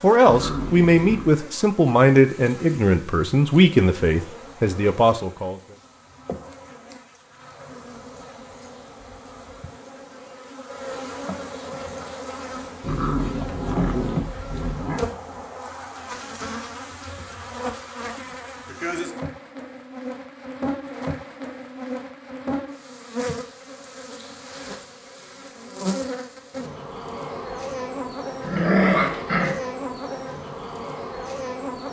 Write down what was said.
Or else, we may meet with simple-minded and ignorant persons, weak in the faith, as the Apostle calls them.